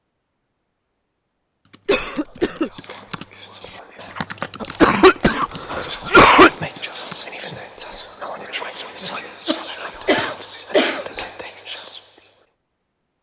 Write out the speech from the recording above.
(no speech)